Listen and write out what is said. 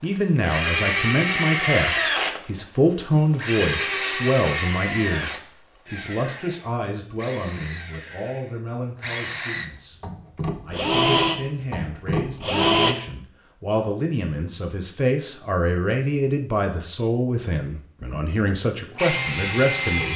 Even now, as I commence my task, his full-toned voice swells in my ears. His lustrous eyes dwell on me with all their melancholy sweetness. I see his thin hand raised by emotion, while the lineaments of his face are irradiated by the soul within. And on hearing such a question addressed to me,